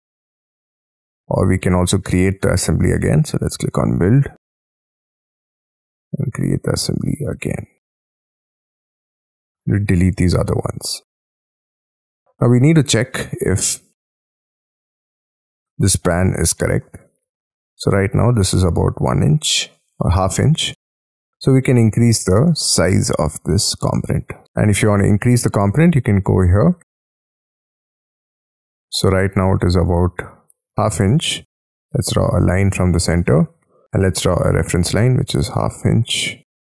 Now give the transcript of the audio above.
Or we can also create the assembly again. So let's click on build and create the assembly again. We'll delete these other ones. Now we need to check if the span is correct. So right now this is about 1 inch or ½ inch. So we can increase the size of this component. And if you want to increase the component, you can go here. So right now it is about ½ inch. Let's draw a line from the center and let's draw a reference line which is ½ inch